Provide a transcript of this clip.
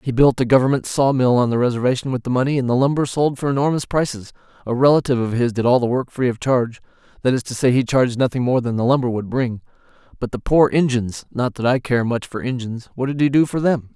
He built a government sawmill on the reservation with the money, and the lumber sold for enormous prices. A relative of his did all the work free of charge. That is to say, he charged nothing more than the lumber would bring. But the poor Injuns, not that I care much for Injuns, what did he do for them?